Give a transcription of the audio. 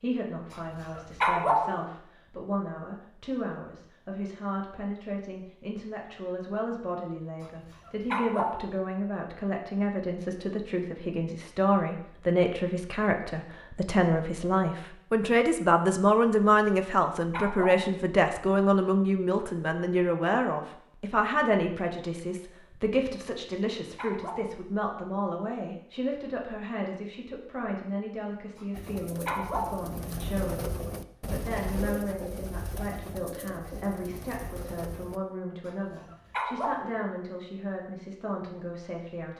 He had not 5 hours to spare himself, but 1 hour, 2 hours, of his hard, penetrating, intellectual as well as bodily labour did he give up to going about collecting evidence as to the truth of Higgins's story, the nature of his character, the tenor of his life. When trade is bad, there's more undermining of health and preparation for death going on among you Milton men than you're aware of. If I had any prejudices, the gift of such delicious fruit as this would melt them all away. She lifted up her head as if she took pride in any delicacy of feeling which Mr. Thornton had shown. But then, remembering that in that slightly built house every step was heard from one room to another, she sat down until she heard Mrs. Thornton go safely out